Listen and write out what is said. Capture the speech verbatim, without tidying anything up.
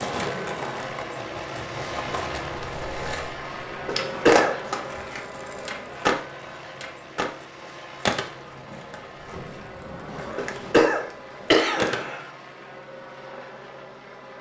(no speech)